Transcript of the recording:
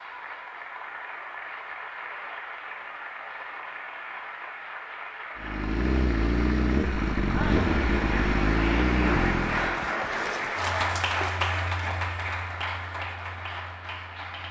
(no speech)